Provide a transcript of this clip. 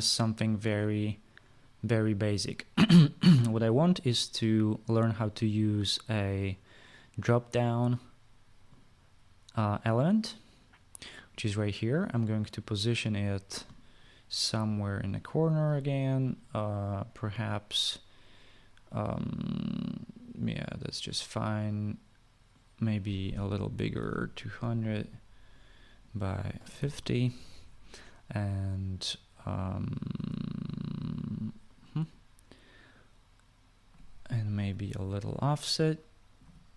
something very, very basic. What I want is to learn how to use a drop-down element, which is right here. I'm going to position it somewhere in the corner again, perhaps, yeah, that's just fine. Maybe a little bigger, 200 by 50, and maybe a little offset.